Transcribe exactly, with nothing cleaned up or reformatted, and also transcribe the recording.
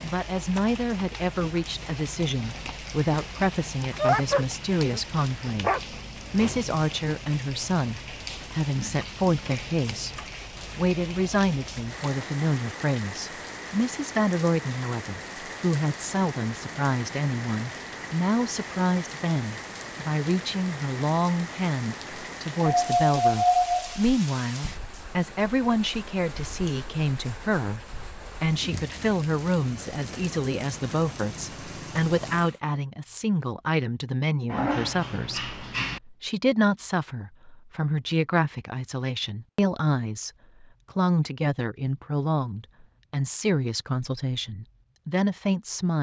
But as neither had ever reached a decision without prefacing it by this mysterious conclave, Missus Archer and her son, having set forth their case, waited resignedly for the familiar phrase. Missus Van der Luyden, however, who had seldom surprised anyone, now surprised them by reaching her long hand towards the bell rope. Meanwhile, as everyone she cared to see came to her, and she could fill her rooms as easily as the Beauforts, and without adding a single item to the menu of her suppers, she did not suffer from her geographic isolation. Pale eyes clung together in prolonged and serious consultation. Then a faint smile